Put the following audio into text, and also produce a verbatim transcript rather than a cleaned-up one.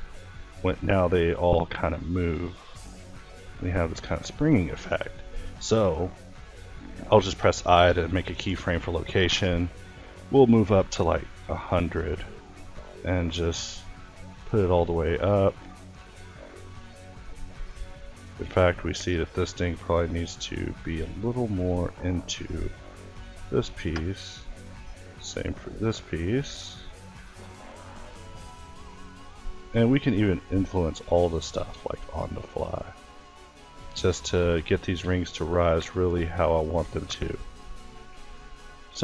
when now they all kind of move. We have this kind of springing effect. So I'll just press I to make a keyframe for location. We'll move up to like a hundred and just put it all the way up. In fact, we see that this thing probably needs to be a little more into this piece. Same for this piece. And we can even influence all the stuff like on the fly, just to get these rings to rise really how I want them to.